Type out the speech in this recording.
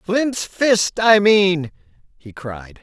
"Flint's fist, I mean!" he cried.